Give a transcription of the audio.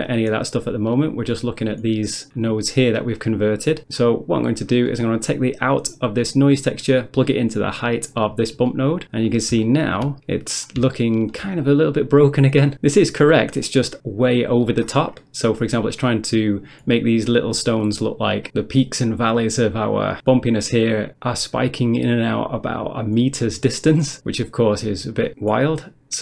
any of that stuff at the moment. We're just looking at these nodes here that we've converted. So what I'm going to do is I'm going to take the out of this noise texture, plug it into the height of this bump node, and you can see now it's looking kind of a little bit broken again. This is correct, it's just way over the top. So for example, it's trying to make these little stones look like the peaks and valleys of our bumpiness here are spiking in and out about a meter's distance, which of course is a bit wild.